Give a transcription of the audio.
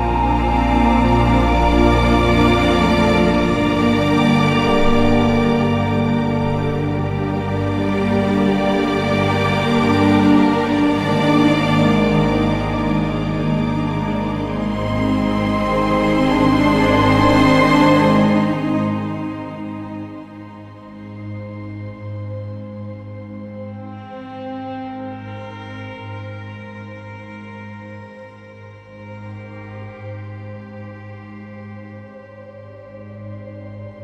(no speech)